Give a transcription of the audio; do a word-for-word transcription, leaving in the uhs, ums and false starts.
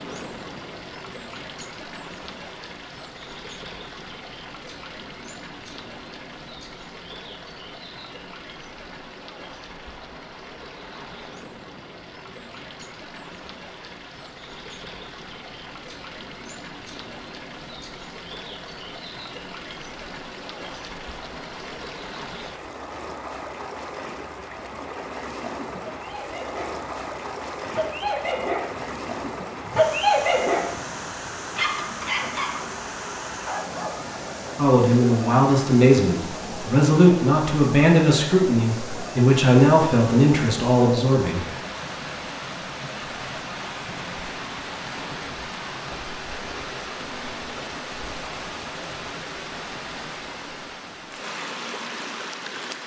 Followed him in the wildest amazement, resolute not to abandon a scrutiny in which I now felt an interest all-absorbing.